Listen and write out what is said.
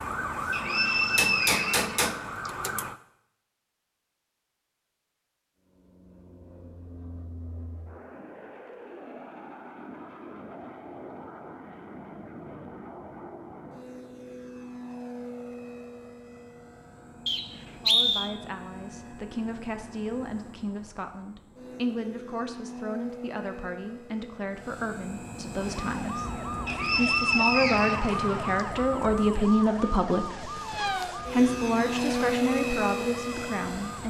Followed by its allies, the King of Castile and the King of Scotland. England, of course, was thrown into the other party and declared for Urban to those times. Hence the small regard paid to a character or the opinion of the public. Hence the large discretionary prerogatives of the crown,